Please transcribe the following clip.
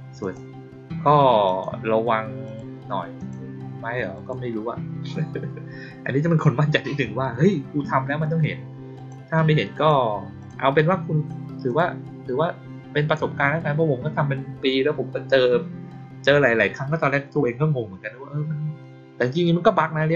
ส่วนก็ระวังหน่อยไหมก็ไม่รู้อ่ะ อันนี้จะเป็นคนมั่นใจนิดหนึ่งว่าเฮ้ยกูทำแล้วมันต้องเห็นถ้าไม่เห็นก็เอาเป็นว่าคุณถือว่าเป็นประสบการณ์แล้วกันเพราะผมก็ทำเป็นปีแล้วผมก็เจอหลายๆครั้งก็ตอนแรกตัวเองก็งงเหมือนกันว่ามันแต่จริงๆมันก็บั๊กนะ